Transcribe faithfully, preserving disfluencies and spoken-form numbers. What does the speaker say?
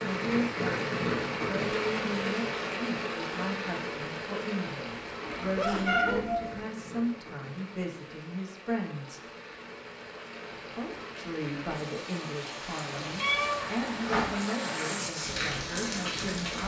Ideas like regularly next week with my husband for England, where we intend to pass some time visiting his friends, hopefully by the English Parliament, and that the measures of the latter have been